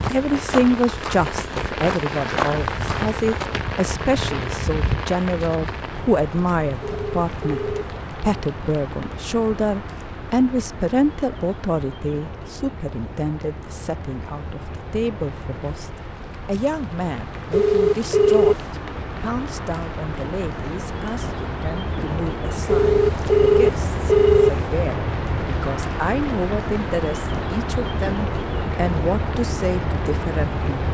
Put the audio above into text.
Everything was just like everybody else has it, especially so the general, who admired the apartment, patted Berg on the shoulder, and with parental authority superintended the setting out of the table for Host. A young man, looking distraught, pounced down on the ladies, asking them to move aside. "The guests," said Berg, "because I know what interests each of them and what to say to different people.